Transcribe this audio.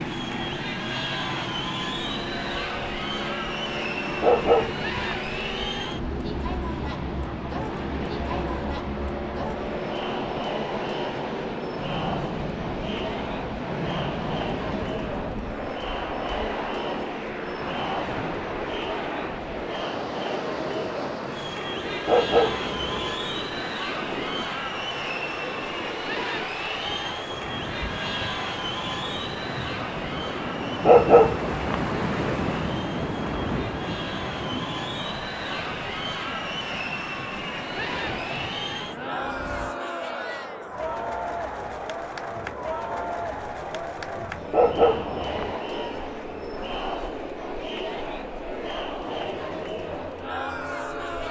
(no speech)